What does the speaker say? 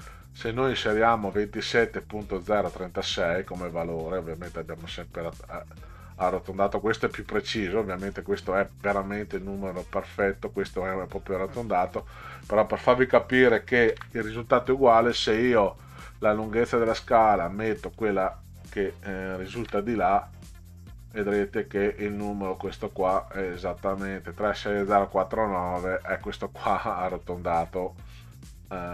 Se noi inseriamo 27.036 come valore, ovviamente abbiamo sempre arrotondato, questo è più preciso, ovviamente questo è veramente il numero perfetto, questo è proprio arrotondato, però per farvi capire che il risultato è uguale, se io la lunghezza della scala metto quella che risulta di là, vedrete che il numero, questo qua, è esattamente 36049, è questo qua arrotondato